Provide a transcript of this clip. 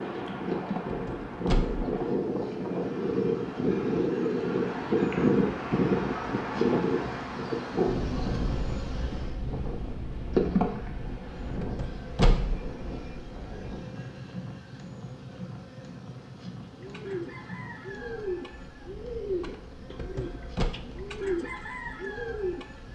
(no speech)